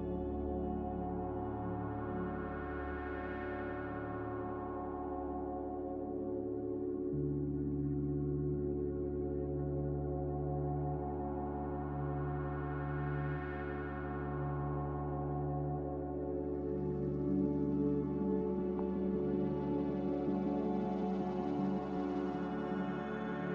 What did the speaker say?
(no speech)